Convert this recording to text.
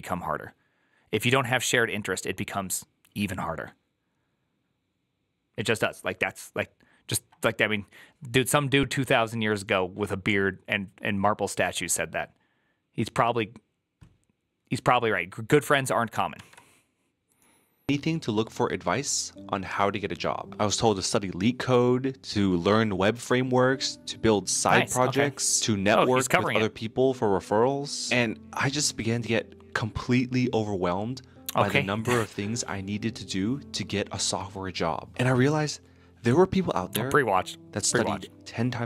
become harder. If you don't have shared interest, it becomes even harder. It just does. I mean, some dude 2,000 years ago with a beard and marble statues said that. He's probably right. Good friends aren't common. Anything to look for advice on how to get a job. I was told to study LeetCode, to learn web frameworks, to build side projects, to network with other people for referrals. And I just began to get completely overwhelmed by the number of things I needed to do to get a software job. And I realized there were people out there that studied 10 times